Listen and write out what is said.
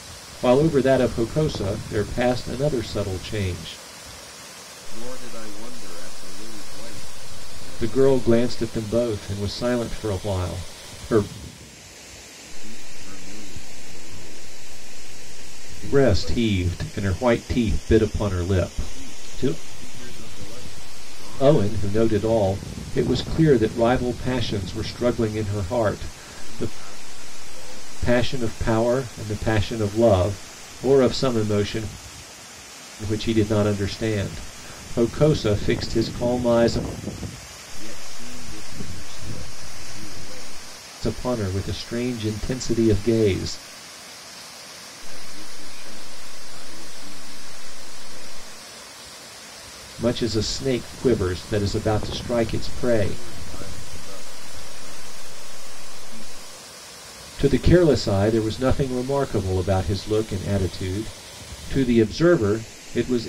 while over that of Hokosa there passed another subtle change. Nor did I wonder at the lily's light. The girl glanced at them both and was silent for a while. Her breast heaved, and her white teeth bit upon her lip. To Owen, who noted all, it was clear that rival passions were struggling in her heart. The passion of power and the passion of love, or of some emotion which he did not understand. Hokosa fixed his calm eyes upon her with a strange intensity of gaze. Much as a snake quivers that is about to strike its prey. To the careless eye there was nothing remarkable about his look and attitude. To the observer it was